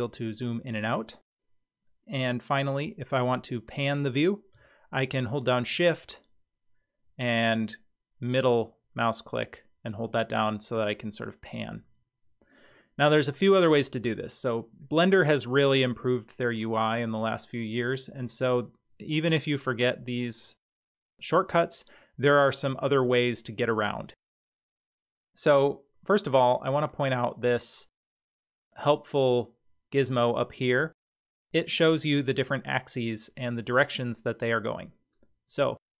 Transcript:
to zoom in and out. And finally, if I want to pan the view, I can hold down Shift and middle mouse click and hold that down so that I can sort of pan. Now there's a few other ways to do this. So Blender has really improved their UI in the last few years. And so even if you forget these shortcuts, there are some other ways to get around. So first of all, I want to point out this helpful gizmo up here. It shows you the different axes and the directions that they are going. So